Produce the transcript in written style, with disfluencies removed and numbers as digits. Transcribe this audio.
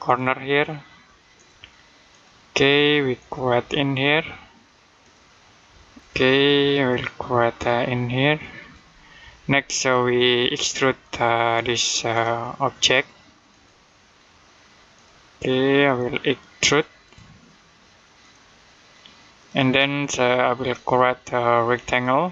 corner here. Okay, we create in here. Okay, we'll create in here. Next, so we extrude this object. Okay, I will extrude, and then I will create a rectangle.